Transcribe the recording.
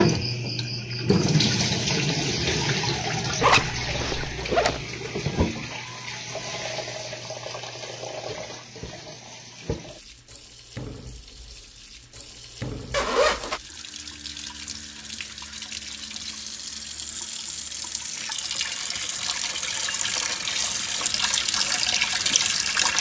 (no speech)